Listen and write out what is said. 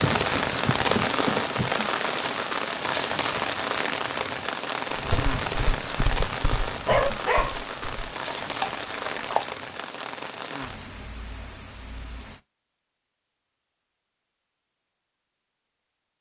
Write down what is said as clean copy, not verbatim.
(no speech)